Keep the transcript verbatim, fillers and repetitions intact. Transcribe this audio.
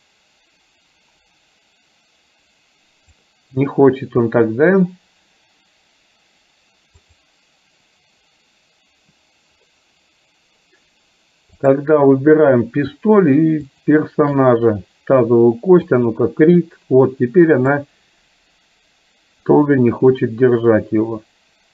Не хочет он тогда. Тогда выбираем пистоль и персонажа. Тазовую кость, а ну-ка, крит. Вот, теперь она тоже не хочет держать его.